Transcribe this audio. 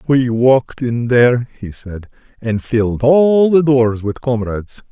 "We walked in there," he said, "and filled all the doors with comrades.